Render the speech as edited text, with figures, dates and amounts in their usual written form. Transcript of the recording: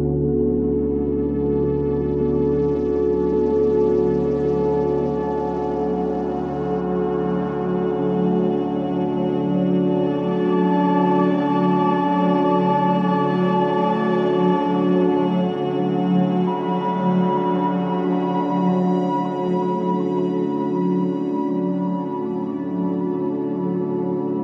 (no speech)